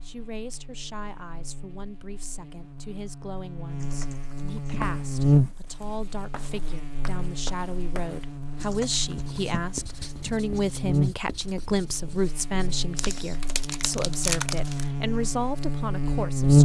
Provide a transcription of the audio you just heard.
She raised her shy eyes for one brief second to his glowing ones, and he passed, a tall, dark figure, down the shadowy road. "How is she?" he asked, turning with him and catching a glimpse of Ruth's vanishing figure. Cecil observed it, and resolved upon a course of